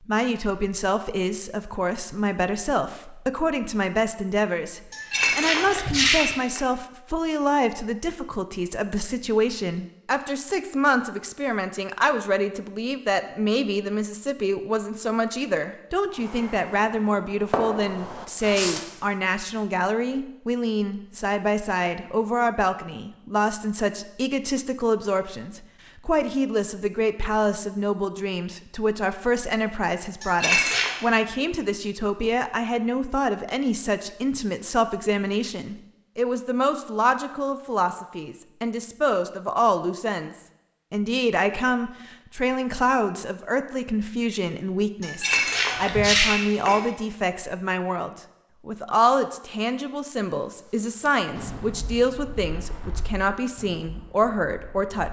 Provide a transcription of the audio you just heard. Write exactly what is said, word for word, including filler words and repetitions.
My utopian self is, of course, my better self, according to my best endeavors, and I must confess myself fully alive to the difficulties of the situation. After six months of experimenting, I was ready to believe that maybe the Mississippi wasn't so much either. Don't you think that rather more beautiful than, say, our National Gallery? We lean, side by side, over our balcony, lost in such egotistical absorptions, quite heedless of the great palace of noble dreams to which our first enterprise has brought us. When I came to this utopia, I had no thought of any such intimate self-examination. It was the most logical of philosophies, and disposed of all loose ends. Indeed, I come, trailing clouds of earthly confusion and weakness. I bear upon me all the defects of my world. With all its tangible symbols is a science which deals with things which cannot be seen, or heard, or touched.